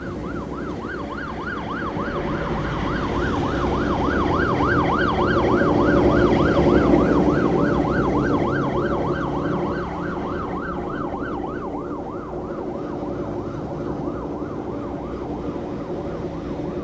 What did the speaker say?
(no speech)